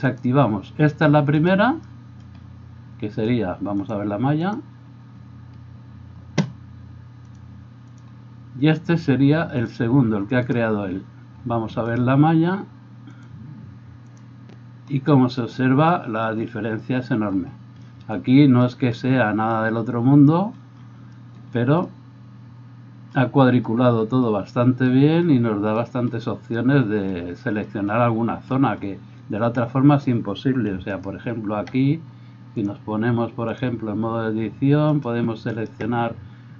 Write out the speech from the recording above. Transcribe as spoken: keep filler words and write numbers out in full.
Activamos. Esta es la primera, que sería, vamos a ver la malla, y este sería el segundo, el que ha creado él. Vamos a ver la malla y como se observa la diferencia es enorme. Aquí no es que sea nada del otro mundo, pero ha cuadriculado todo bastante bien y nos da bastantes opciones de seleccionar alguna zona que de la otra forma es imposible. O sea, por ejemplo aquí, si nos ponemos por ejemplo en modo de edición, podemos seleccionar